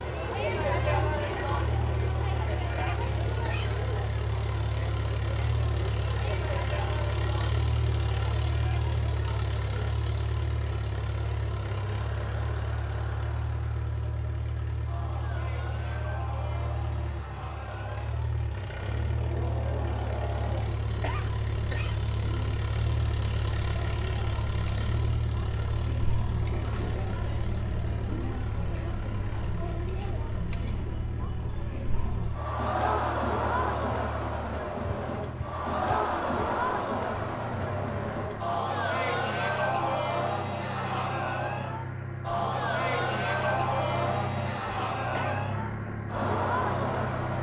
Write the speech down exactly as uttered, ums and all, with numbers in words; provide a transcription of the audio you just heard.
(no speech)